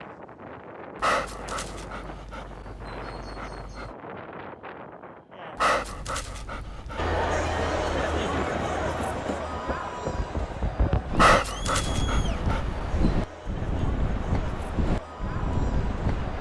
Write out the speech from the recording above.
(no speech)